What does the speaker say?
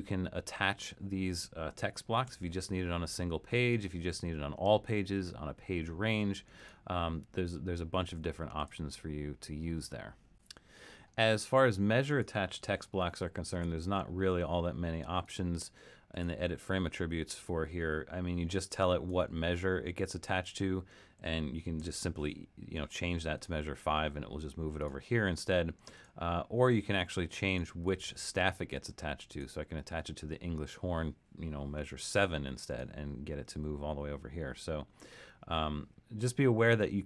You can attach these text blocks if you just need it on a single page, if you just need it on all pages, on a page range. There's a bunch of different options for you to use there. As far as measure attached text blocks are concerned, there's not really all that many options in the edit frame attributes for here. I mean, you just tell it what measure it gets attached to, and you can just simply, change that to measure 5, and it will just move it over here instead. Or you can actually change which staff it gets attached to. So I can attach it to the English horn, measure 7 instead, and get it to move all the way over here. So just be aware that you